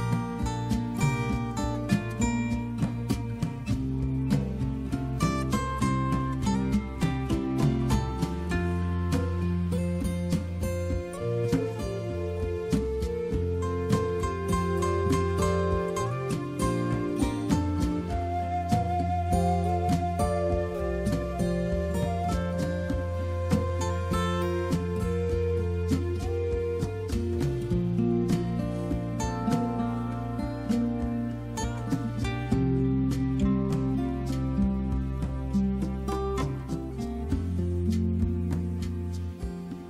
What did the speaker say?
(no speech)